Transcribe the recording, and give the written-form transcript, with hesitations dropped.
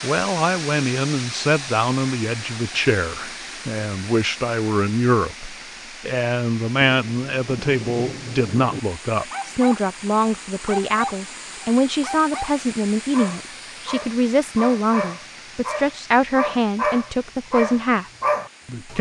Well, I went in and sat down on the edge of a chair and wished I were in Europe. And the man at the table did not look up. Snowdrop longed for the pretty apple, and when she saw the peasant woman eating it, she could resist no longer, but stretched out her hand and took the poisoned half.